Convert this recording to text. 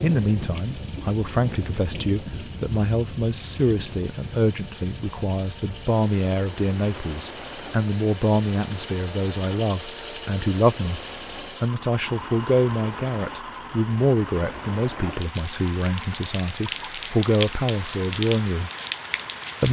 In the meantime, I will frankly confess to you that my health most seriously and urgently requires the balmy air of dear Naples, and the more balmy atmosphere of those I love, and who love me, and that I shall forego my garret with more regret than most people of my C rank in society forego a palace or a drawing room.